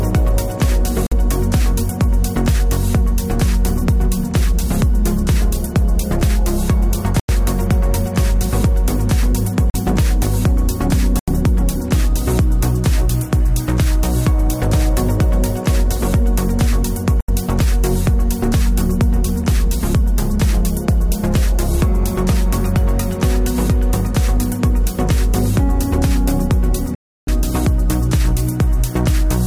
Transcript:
(no speech)